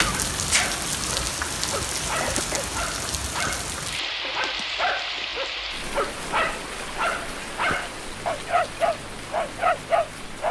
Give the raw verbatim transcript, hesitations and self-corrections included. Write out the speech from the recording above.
(no speech)